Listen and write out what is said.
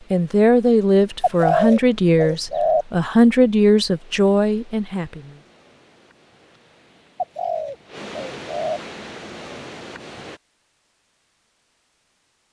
and there they lived for 100 years, 100 years of joy and happiness.